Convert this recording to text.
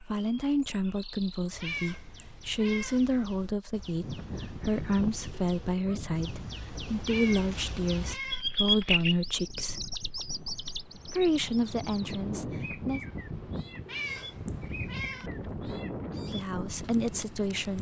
Valentine trembled convulsively. She loosened her hold of the gate, her arms fell by her side, and two large tears rolled down her cheeks. Creation of the entrance, the house, and its situation